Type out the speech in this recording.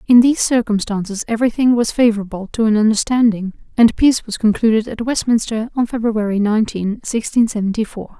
In these circumstances, everything was favourable to an understanding, and peace was concluded at Westminster on February 19, 1674.